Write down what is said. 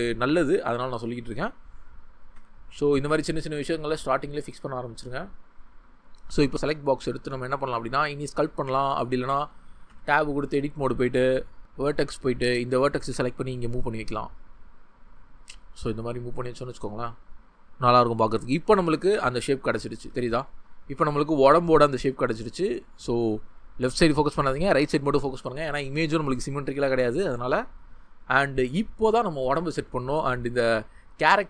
நல்லது, அதனால் நான் சொல்லிக்கிட்டு இருக்கேன். ஸோ இந்த மாதிரி சின்ன சின்ன விஷயங்களை ஸ்டார்டிங்லேயே ஃபிக்ஸ் பண்ண ஆரம்பிச்சிருங்க. ஸோ இப்போ செலக்ட் பாக்ஸ் எடுத்து நம்ம என்ன பண்ணலாம் அப்படின்னா, இனி ஸ்கல்ப் பண்ணலாம். அப்படி இல்லைனா டேபு கொடுத்து எடிட் மோடு போய்ட்டு வேர்டெக்ஸ் போய்ட்டு இந்த வேர்டெக்ஸை செலக்ட் பண்ணி இங்கே மூவ் பண்ணி வைக்கலாம். ஸோ இந்த மாதிரி மூவ் பண்ணி வச்சோன்னு வச்சுக்கோங்களேன், நல்லாயிருக்கும் பார்க்குறதுக்கு. இப்போ நம்மளுக்கு அந்த ஷேப் கிடச்சிடுச்சு, தெரியுதா? இப்போ நம்மளுக்கு உடம்போட அந்த shape கிடச்சிடுச்சு. So left side focus பண்ணாதீங்க, ரைட் சைடு மட்டும் ஃபோக்கஸ் பண்ணுங்கள். ஏன்னா இமேஜும் நம்மளுக்கு சிமெட்ரிக்கலாக கிடையாது, அதனால். அண்டு இப்போ தான் நம்ம உடம்பு செட் பண்ணோம். அண்ட் இந்த